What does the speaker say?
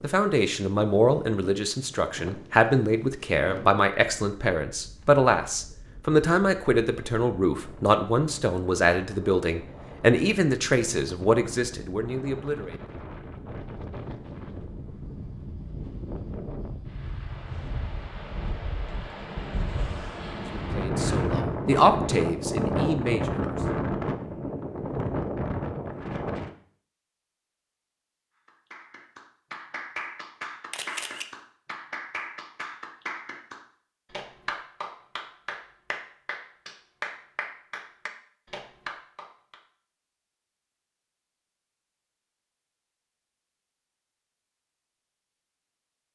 The foundation of my moral and religious instruction had been laid with care by my excellent parents, but alas, from the time I quitted the paternal roof, not one stone was added to the building, and even the traces of what existed were nearly obliterated. Played solo. The octaves in E major.